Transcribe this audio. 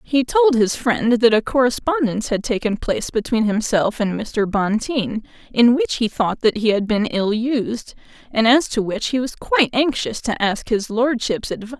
He told his friend that a correspondence had taken place between himself and Mr. Bonteen, in which he thought that he had been ill-used, and as to which he was quite anxious to ask his lordship's advice.